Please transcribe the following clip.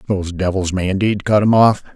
Those devils may indeed cut him off.